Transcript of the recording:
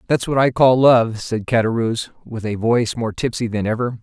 "That's what I call love," said Caderousse, with a voice more tipsy than ever.